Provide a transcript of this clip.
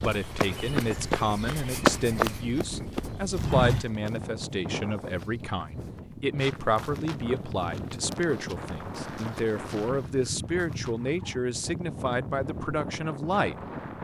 but if taken in its common and extended use, as applied to manifestation of every kind, it may properly be applied to spiritual things, and therefore of this spiritual nature is signified by the production of light,